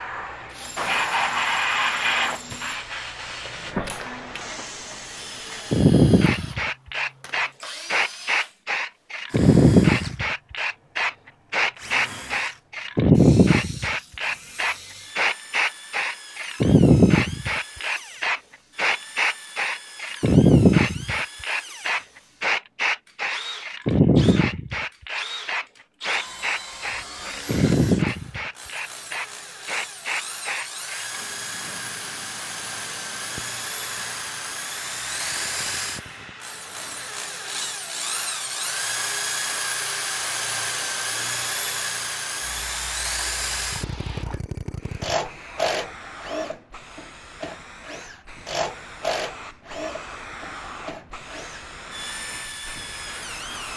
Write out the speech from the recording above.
(no speech)